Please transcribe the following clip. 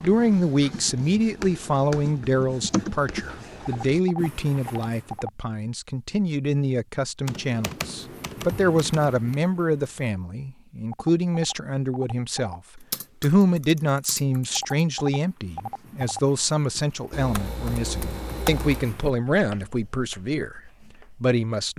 During the weeks immediately following Daryl's departure, the daily routine of life at the Pines continued in the accustomed channels. But there was not a member of the family, including Mr. Underwood himself, to whom it did not seem strangely empty, as though some essential element were missing. I think we can pull him round if we persevere, but he must